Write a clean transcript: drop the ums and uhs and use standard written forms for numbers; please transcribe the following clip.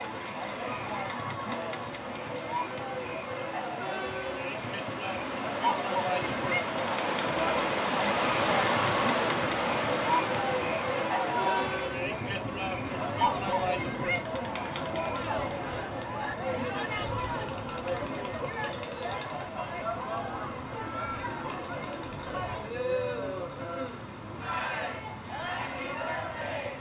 (no speech)